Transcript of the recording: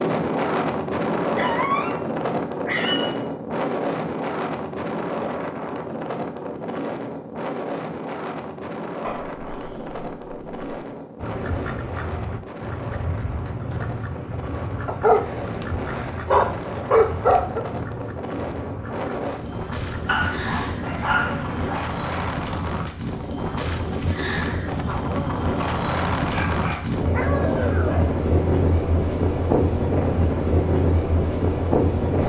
(no speech)